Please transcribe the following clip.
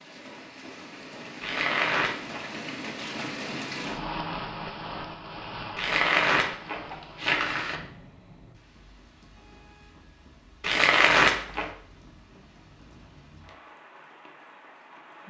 (no speech)